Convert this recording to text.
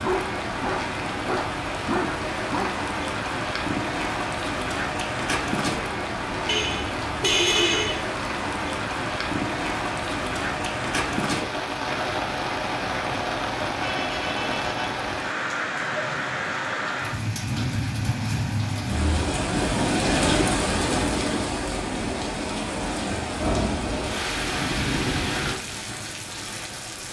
(no speech)